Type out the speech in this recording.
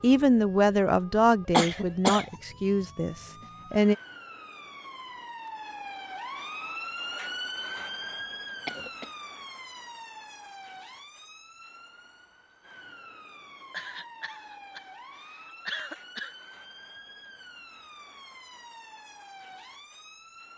Even the weather of dog days would not excuse this, and